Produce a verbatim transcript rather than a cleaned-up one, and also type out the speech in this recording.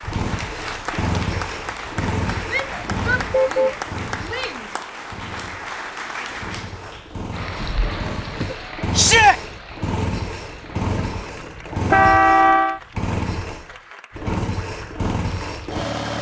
Shit!